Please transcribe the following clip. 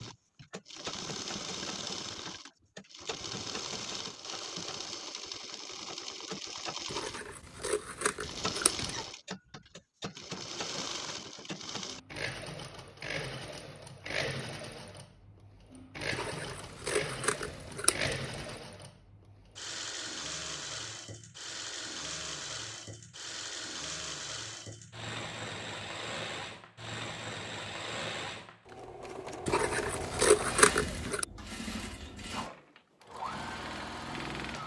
(no speech)